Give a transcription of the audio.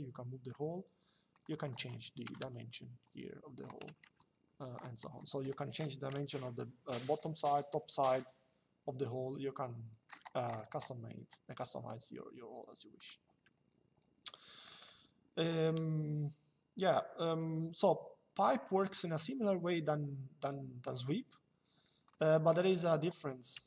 You can move the hole. You can change the dimension here of the hole, and so on. So you can change the dimension of the bottom side, top side of the hole. You can customize your hole as you wish. So pipe works in a similar way than sweep, but there is a difference